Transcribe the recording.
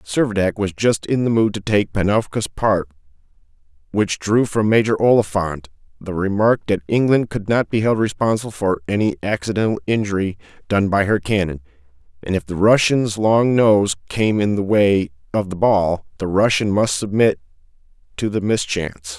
Servadac was just in the mood to take Panofka's part, which drew from Major Oliphant the remark that England could not be held responsible for any accidental injury done by her cannon, and if the Russians' long nose came in the way of the ball, the Russian must submit to the mischance.